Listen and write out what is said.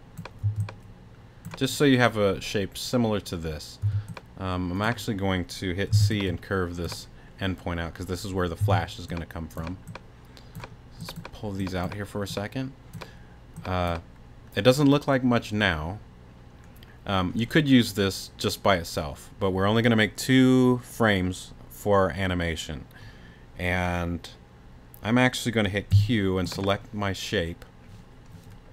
Just so you have a shape similar to this. I'm actually going to hit C and curve this endpoint out because this is where the flash is going to come from. Let's pull these out here for a second. It doesn't look like much now. You could use this just by itself, but we're only going to make 2 frames for our animation. And I'm actually going to hit Q and select my shape.